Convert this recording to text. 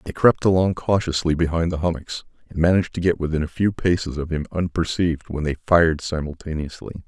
They crept along cautiously behind the hummocks, and managed to get within a few paces of him unperceived when they fired simultaneously.